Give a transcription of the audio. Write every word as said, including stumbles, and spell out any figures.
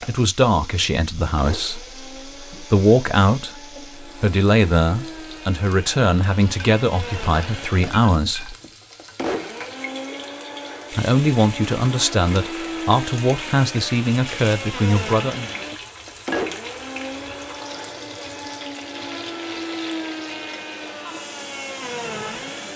It was dark as she entered the house. The walk out, her delay there, and her return having together occupied her three hours. I only want you to understand that after what has this evening occurred between your brother and...